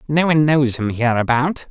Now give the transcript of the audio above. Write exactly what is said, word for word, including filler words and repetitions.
No one knows him hereabout.